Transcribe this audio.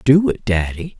Do it, Daddy.